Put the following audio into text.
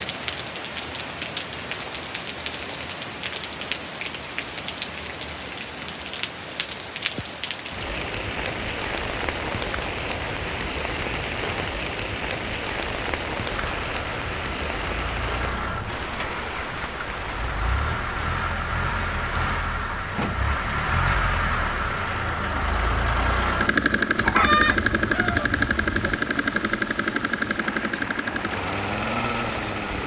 (no speech)